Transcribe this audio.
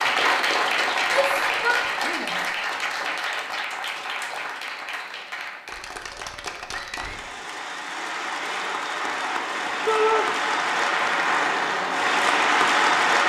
(no speech)